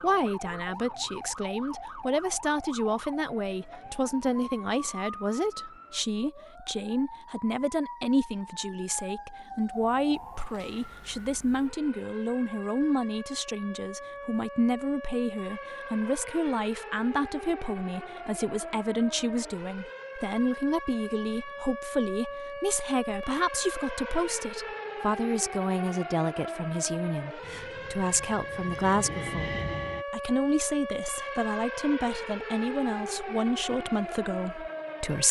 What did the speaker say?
"Why, Dan Abbott," she exclaimed, "whatever started you off in that way? 'Twasn't anything I said, was it?" She, Jane, had never done anything for Julie's sake, and why, pray, should this mountain girl loan her own money to strangers who might never repay her, and risk her life and that of her pony, as it was evident she was doing? Then, looking up eagerly, hopefully, "Miss Heger, perhaps you forgot to post it." "Father is going as a delegate from his union, to ask help from the Glasgow folk." I can only say this, that I liked him better than anyone else 1 short month ago. To her